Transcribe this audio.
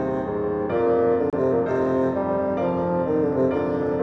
(no speech)